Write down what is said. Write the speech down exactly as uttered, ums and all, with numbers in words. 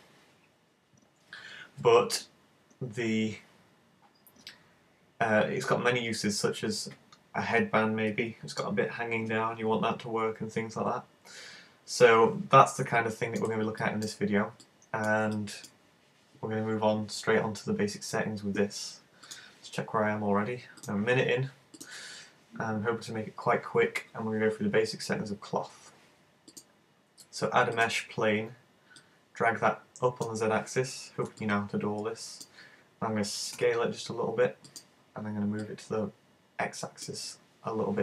but the uh, it's got many uses, such as a headband maybe. It's got a bit hanging down, you want that to work and things like that. So that's the kind of thing that we're going to look at in this video, and we're going to move on straight onto the basic settings with this. Let's check where I am already. I'm a minute in, and I'm hoping to make it quite quick, and we're going to go through the basic settings of cloth. So add a mesh plane, drag that up on the Z-axis, hoping you know how to do all this. I'm going to scale it just a little bit, and I'm going to move it to the X-axis a little bit